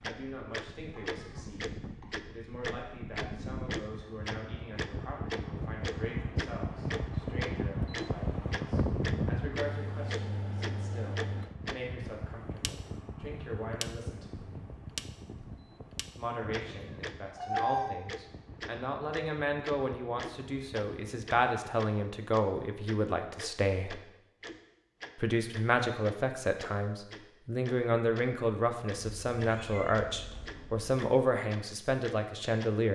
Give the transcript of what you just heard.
I do not much think they will succeed. It is more likely that some of those who are now eating at your property will find a grave themselves, strange to them by means. As regards your question, sit still, make yourself comfortable, drink your wine and listen to me. Moderation is best in all things, and not letting a man go when he wants to do so is as bad as telling him to go if he would like to stay. Produced magical effects at times, lingering on the wrinkled roughness of some natural arch, or some overhang suspended like a chandelier,